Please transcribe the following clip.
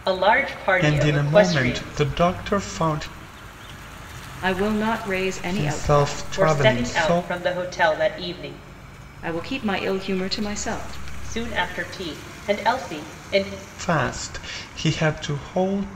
A large party and in a moment the doctor found I will not raise any outcry for stepping out from the hotel that evening. I will keep my ill humor to myself. Soon after tea, and Elsie, in fast, he had to hold